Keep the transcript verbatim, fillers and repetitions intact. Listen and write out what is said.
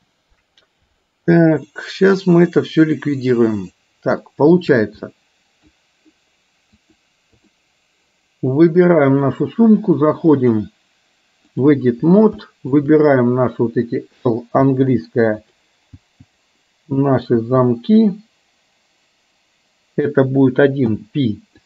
Так, сейчас мы это все ликвидируем. Так, получается. Выбираем нашу сумку, заходим в Edit Mode, выбираем наши вот эти английское, наши замки. Это будет один пи